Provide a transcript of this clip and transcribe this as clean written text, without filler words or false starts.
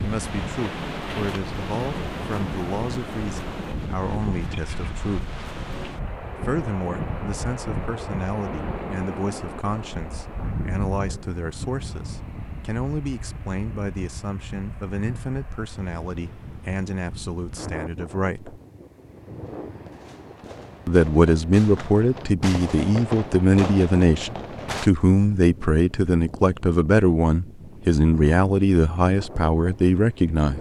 It must be true, for it has evolved from the laws of reason, our only test of truth. Furthermore, the sense of personality and the voice of conscience, analyzed to their sources, can only be explained by the assumption of an infinite personality and an absolute standard of right. That what has been reported to be the evil divinity of a nation, to whom they pray to the neglect of a better one, is in reality the highest power they recognize.